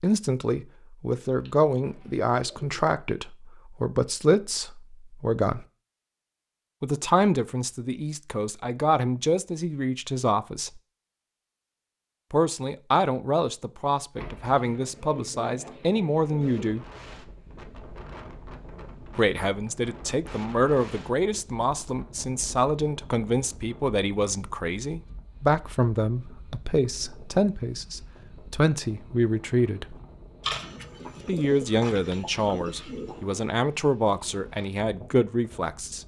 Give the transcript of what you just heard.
Instantly, with their going, the eyes contracted, were but slits, were gone. With a time difference to the East Coast, I got him just as he reached his office. Personally, I don't relish the prospect of having this publicized any more than you do. Great heavens, did it take the murder of the greatest Moslem since Saladin to convince people that he wasn't crazy? Back from them, a pace, 10 paces, 20 we retreated. 3 years younger than Chalmers. He was an amateur boxer and he had good reflexes.